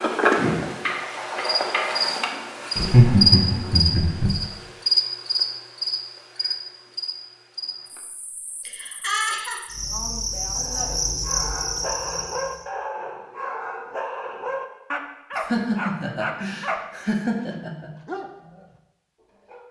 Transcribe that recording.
(no speech)